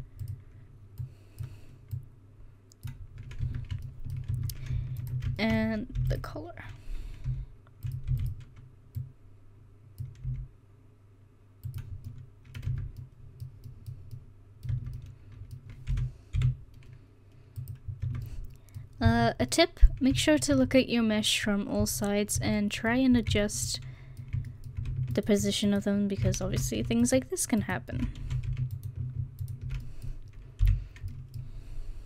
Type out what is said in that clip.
And the color. A tip, make sure to look at your mesh from all sides and try and adjust the position of them, because obviously things like this can happen.